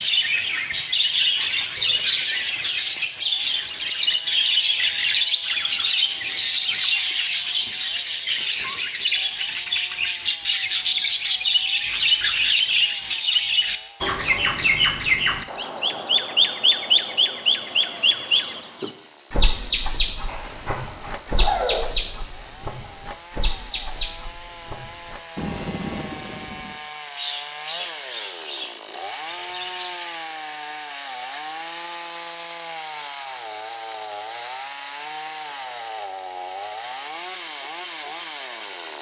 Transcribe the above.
(no speech)